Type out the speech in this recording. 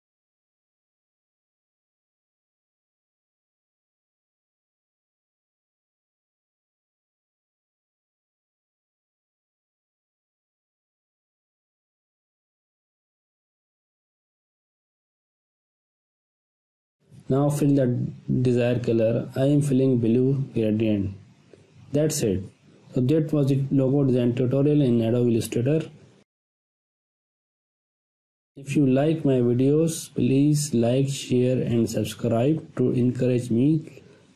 Now fill the desired color. I am filling blue gradient. That's it. So that was the logo design tutorial in Adobe Illustrator. If you like my videos, please like, share and subscribe to encourage me